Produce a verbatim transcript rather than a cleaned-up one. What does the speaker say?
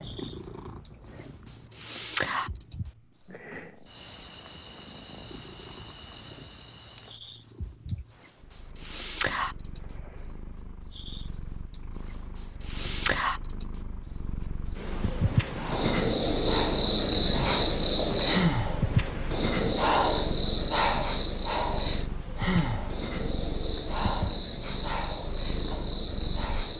(no speech)